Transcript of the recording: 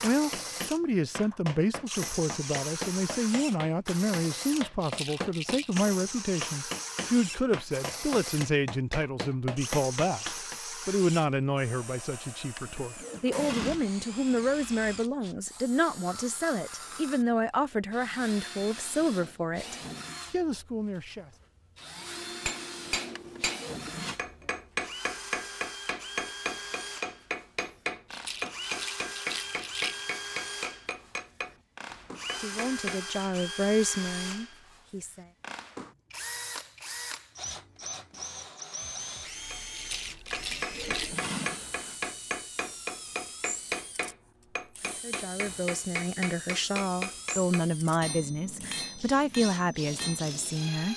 Well, somebody has sent them baseless reports about us, and they say you and I ought to marry as soon as possible for the sake of my reputation. Jude could have said Tillotsen's age entitles him to be called that, but he would not annoy her by such a cheap retort. The old woman to whom the rosemary belongs did not want to sell it, even though I offered her a handful of silver for it. Get a school near Sheth. He wanted a jar of rosemary, he said. Her jar of rosemary under her shawl. It's all none of my business, but I feel happier since I've seen her.